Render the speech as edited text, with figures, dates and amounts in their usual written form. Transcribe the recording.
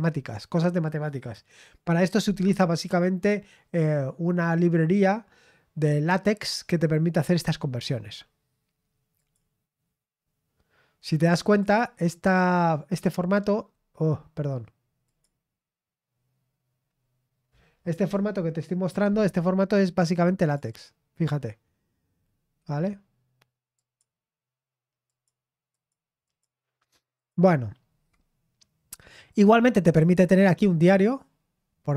matemáticas, cosas de matemáticas. Para esto se utiliza básicamente una librería de LaTeX que te permite hacer estas conversiones. Si te das cuenta, este formato... Este formato que te estoy mostrando, este formato es básicamente LaTeX. Fíjate. ¿Vale? Bueno. Igualmente te permite tener aquí un diario.